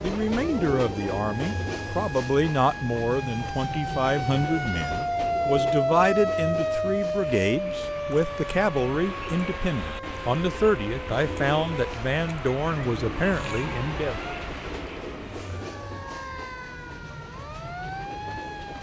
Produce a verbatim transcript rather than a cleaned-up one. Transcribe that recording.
The remainder of the army, probably not more than twenty-five hundred men, was divided into three brigades, with the cavalry independent. On the thirtieth I found that Van Dorn was apparently in bed.